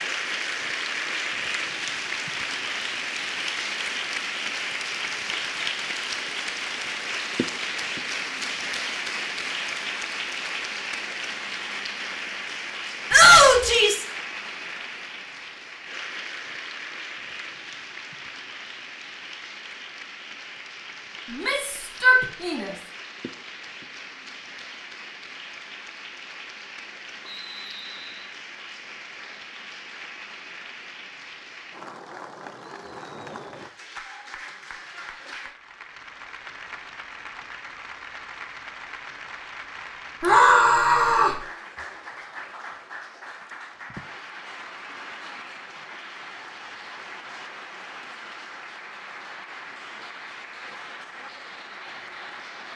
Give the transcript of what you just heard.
Mr. Penis.